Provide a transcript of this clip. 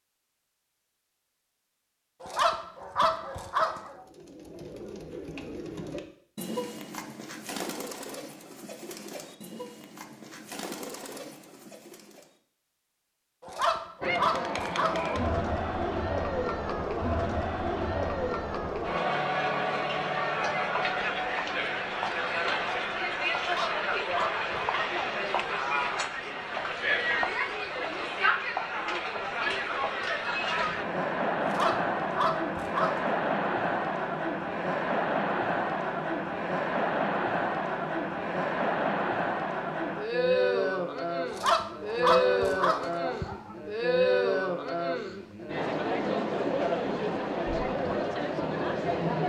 (no speech)